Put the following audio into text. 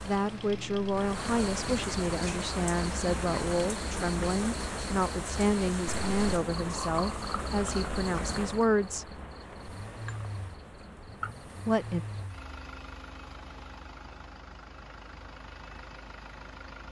"That which your royal highness wishes me to understand," said Raoul, trembling, notwithstanding his command over himself, as he pronounced these words. "What if